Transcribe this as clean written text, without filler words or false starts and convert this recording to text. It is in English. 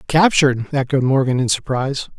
Captured, echoed Morgan in surprise.